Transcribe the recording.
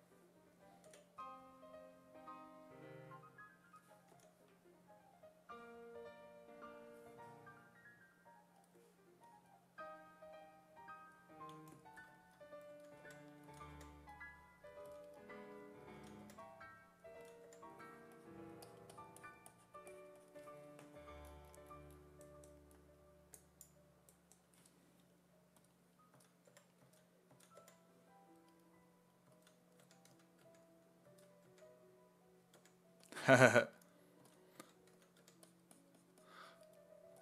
(no speech)